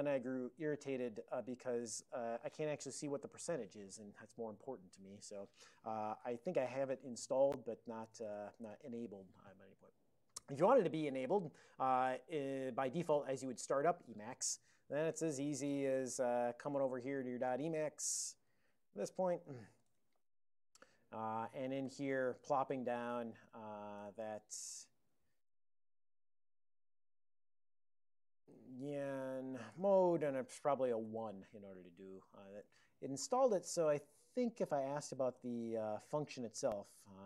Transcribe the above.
And I grew irritated because I can't actually see what the percentage is, and that's more important to me. So I think I have it installed, but not enabled at any point. If you wanted to be enabled, by default, as you would start up Emacs, then it's as easy as coming over here to your .emacs at this point, and in here plopping down that yan mode, and it's probably a 1 in order to do that. It installed it, so I think if I asked about the function itself,